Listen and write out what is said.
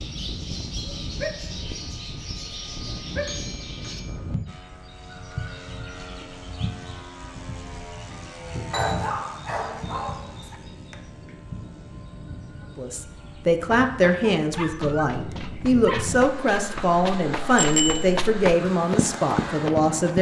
They clapped their hands with delight. He looked so crestfallen and funny that they forgave him on the spot for the loss of their